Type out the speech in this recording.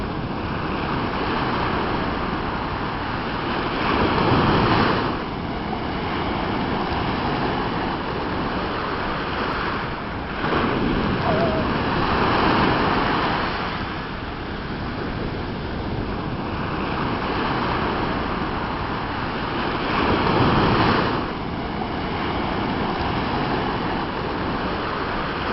(no speech)